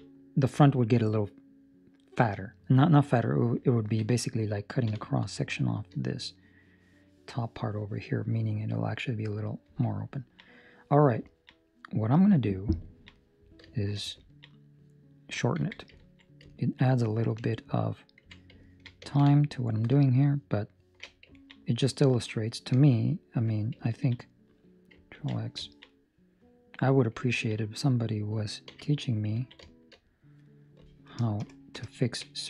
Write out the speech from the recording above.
the front would get a little fatter. Not fatter, it would be basically like cutting a cross section off this top part over here, meaning it'll actually be a little more open. All right, what I'm going to do is shorten it. It adds a little bit of time to what I'm doing here, but it just illustrates to me, I mean, I think Control X. I would appreciate it if somebody was teaching me how to fix